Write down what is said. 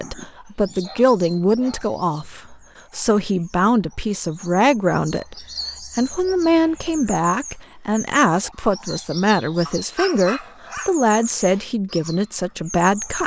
but the gilding wouldn't go off, so he bound a piece of rag round it, and when the man came back and asked what was the matter with his finger, the lad said he'd given it such a bad cut.